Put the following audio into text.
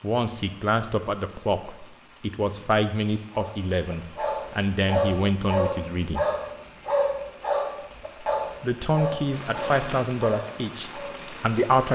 Once he glanced up at the clock. It was 5 minutes of 11, and then he went on with his reading. The turnkeys at $5,000 each, and the outer